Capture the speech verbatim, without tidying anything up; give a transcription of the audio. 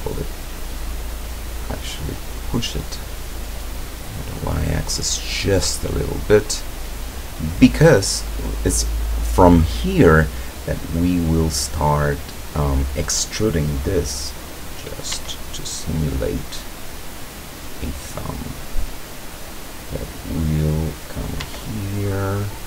will it actually push it on the y-axis just a little bit, because it's from here that we will start um, extruding this, just to simulate a thumb. That will come here